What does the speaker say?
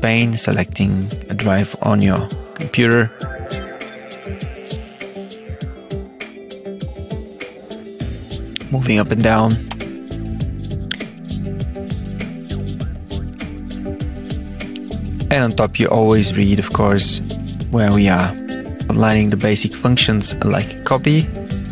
pane, selecting a drive on your computer. Moving up and down. And on top you always read, of course, where we are. Outlining the basic functions like copy,